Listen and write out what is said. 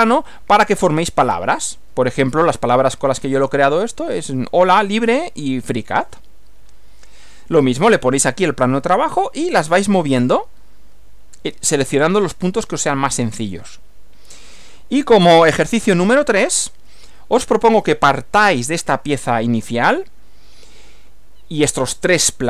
para que forméis palabras. Por ejemplo, las palabras con las que yo lo he creado esto es hola, libre y FreeCAD. Lo mismo, le ponéis aquí el plano de trabajo y las vais moviendo, seleccionando los puntos que os sean más sencillos. Y como ejercicio número 3, os propongo que partáis de esta pieza inicial y estos 3 planos